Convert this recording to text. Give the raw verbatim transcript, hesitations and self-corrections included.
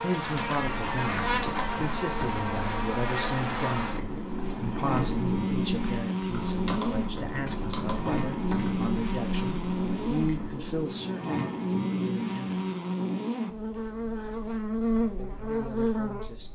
His methodical damage consisted in that whatever seemed to become impossible with each apparent piece of knowledge to ask himself whether, on reflection, he could feel certain of